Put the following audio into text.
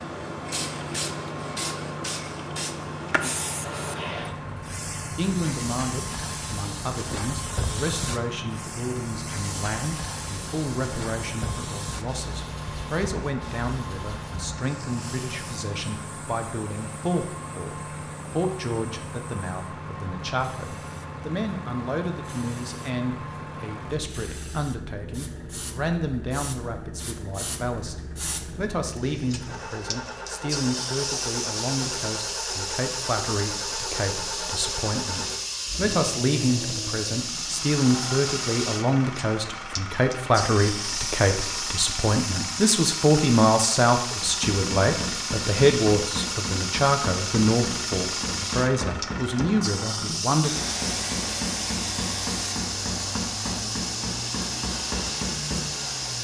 England demanded, among other things, the restoration of the buildings and land and full reparation of the losses. Fraser went down the river and strengthened British possession by building a fourth port, Port George, at the mouth of the Nechaco. The men unloaded the canoes and, a desperate undertaking, ran them down the rapids with light ballast. Let us leave him for the present, stealing vertically along the coast from Cape Flattery to Cape Disappointment. Let us leave him for the present, stealing vertically along the coast from Cape Flattery to Cape Disappointment. This was 40 miles south of Stewart Lake, at the headwaters of the Nechaco, the north fork of the Fraser. It was a new river with wonderful